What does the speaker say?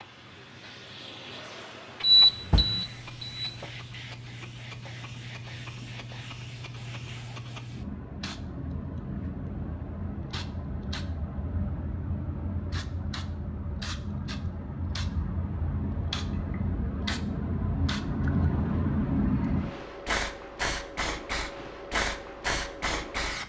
(no speech)